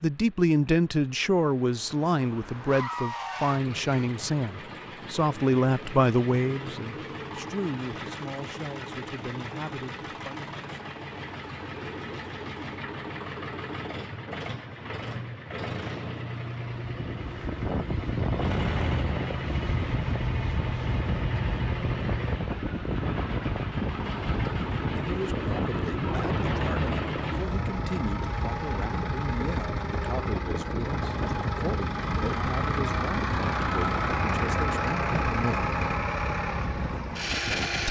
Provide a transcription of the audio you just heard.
The deeply indented shore was lined with a breadth of fine, shining sand, softly lapped by the waves and strewn with the small shells which had been inhabited by the fish.